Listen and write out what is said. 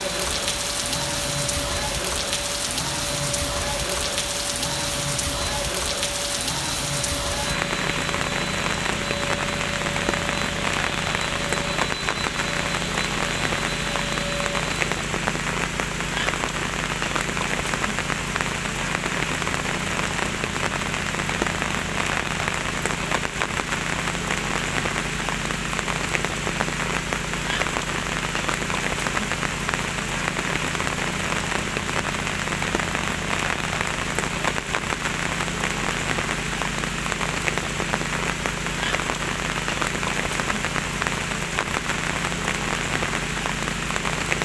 (no speech)